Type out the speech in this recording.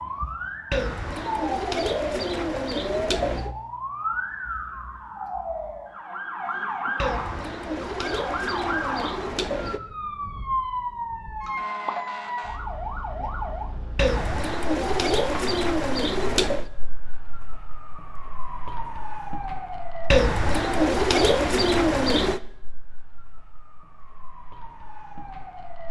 (no speech)